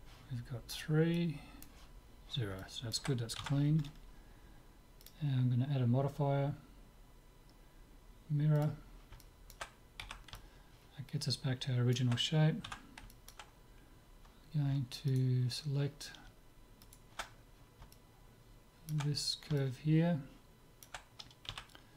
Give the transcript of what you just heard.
We've got 3, 0. So that's good, that's clean. And I'm going to add a modifier, mirror. That gets us back to our original shape. I'm going to select this curve here.